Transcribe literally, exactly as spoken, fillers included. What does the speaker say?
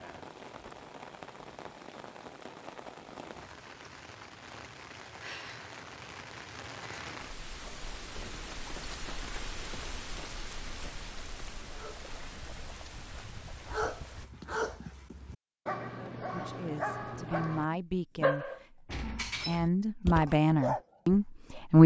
Which is to be my beacon and my banner. And we